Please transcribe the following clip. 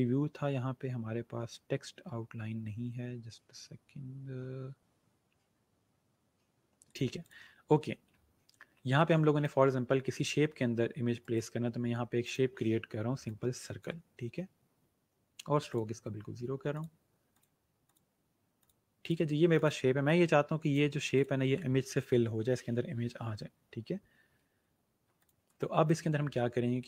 Review था। यहाँ पे हमारे पास टेक्स्ट आउटलाइन नहीं है, जस्ट सेकंड, ठीक है, ओके। यहाँ पे हम लोगों ने फॉर एग्जांपल किसी शेप के अंदर इमेज प्लेस करना, तो मैं यहाँ पे एक शेप क्रिएट कर रहा हूँ, सिंपल सर्कल, ठीक है, और स्ट्रोक इसका बिल्कुल 0 कर रहा हूँ, ठीक है जी। ये मेरे पास शेप है, मैं ये चाहता हूँ कि ये जो शेप है ना, ये इमेज से फिल हो जाए, इसके अंदर इमेज आ जाए, ठीक है। तो अब इसके अंदर हम क्या करेंगे